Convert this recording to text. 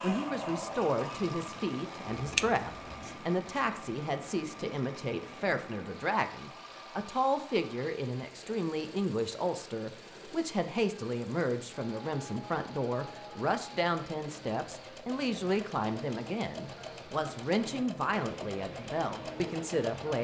When he was restored to his feet and his breath, and the taxi had ceased to imitate Fafnir the dragon, a tall figure in an extremely English ulster, which had hastily emerged from the Remsen front door, rushed down 10 steps and leisurely climbed them again, was wrenching violently at the bell. We consider